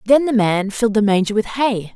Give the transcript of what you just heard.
Then the man filled the manger with hay